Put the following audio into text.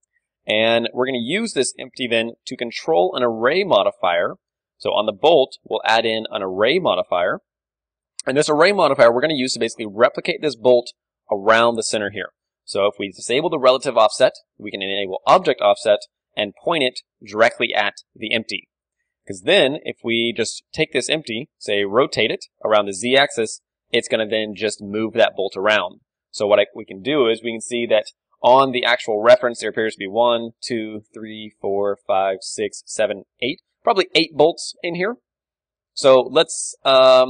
And we're going to use this empty then to control an array modifier. So on the bolt, we'll add in an array modifier. And this array modifier we're going to use to basically replicate this bolt around the center here. So if we disable the relative offset, we can enable object offset and point it directly at the empty. Because then if we just take this empty, say rotate it around the z-axis, it's going to then just move that bolt around. So what we can do is we can see that on the actual reference there appears to be 1, 2, 3, 4, 5, 6, 7, 8. Probably 8 bolts in here. So let's